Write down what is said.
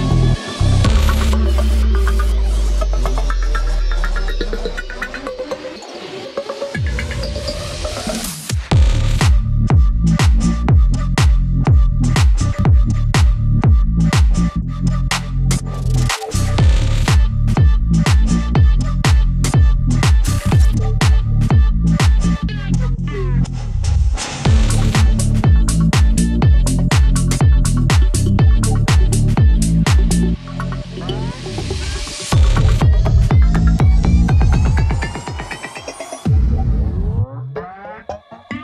(no speech)